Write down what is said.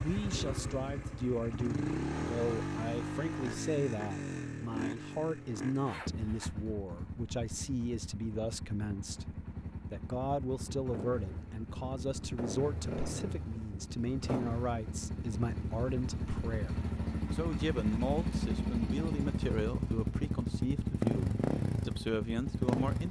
We shall strive to do our duty, though I frankly say that my heart is not in this war, which I see is to be thus commenced, that God will still avert it and cause us to resort to pacific means to maintain our rights is my ardent prayer. So Gibbon molds his unwieldy material to a preconceived view, is subservient to a more